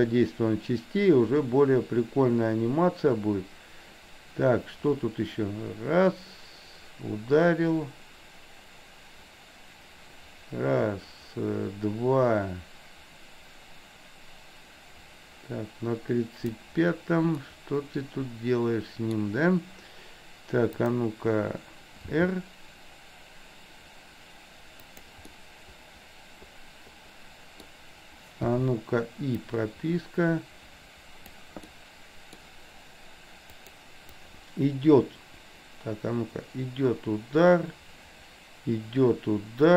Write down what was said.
Действием частей уже более прикольная анимация будет. Так, что тут еще? Раз, ударил. Раз, два. Так, на 35-м. Что ты тут делаешь с ним, да? Так, а ну-ка, R. А ну-ка, и прописка. Идет. Так, а ну-ка, идет удар. Идет удар.